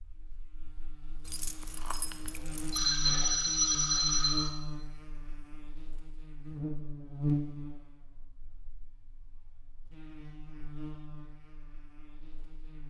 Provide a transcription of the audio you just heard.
(no speech)